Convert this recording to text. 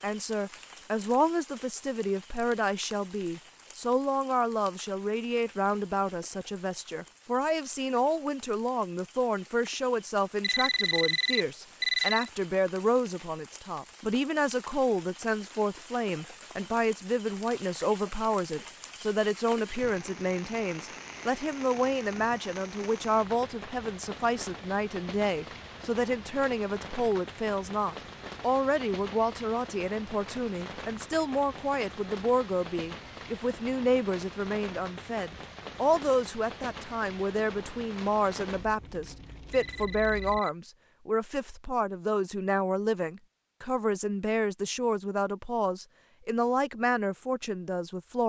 Answer: as long as the festivity of Paradise shall be, so long our love shall radiate round about us such a vesture. For I have seen all winter long the thorn first show itself intractable and fierce, and after bear the rose upon its top. But even as a coal that sends forth flame, and by its vivid whiteness overpowers it, so that its own appearance it maintains, let him the wane imagine unto which our vault of heaven sufficeth night and day, so that in turning of its pole it fails not. Already were Gualterotti and Importuni, and still more quiet would the Borgo be, if with new neighbours it remained unfed. All those who at that time were there between Mars and the Baptist, fit for bearing arms, were a 5th part of those who now are living. Covers and bears the shores without a pause, in the like manner Fortune does with Florence.